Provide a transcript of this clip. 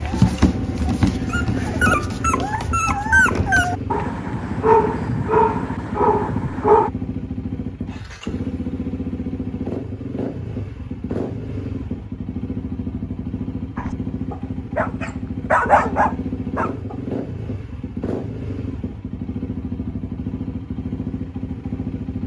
(no speech)